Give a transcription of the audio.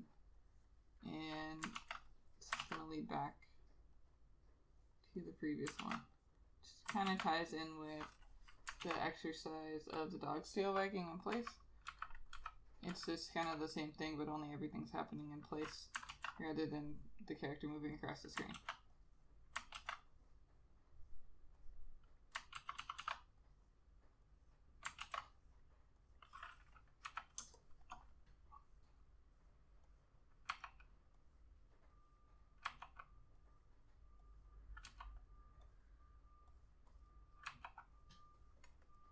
And it's going to lead back to the previous one. Just kind of ties in with the exercise of the dog's tail wagging in place. It's just kind of the same thing, but only everything's happening in place rather than the character moving across the screen.